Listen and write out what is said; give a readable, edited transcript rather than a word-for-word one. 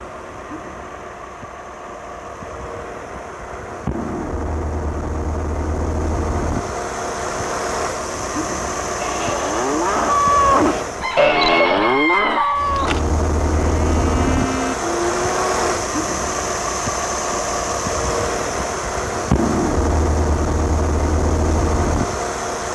(no speech)